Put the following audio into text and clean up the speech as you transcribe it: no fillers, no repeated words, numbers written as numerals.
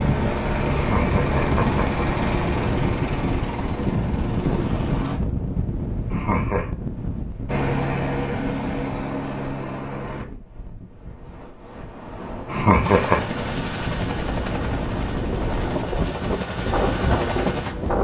(no speech)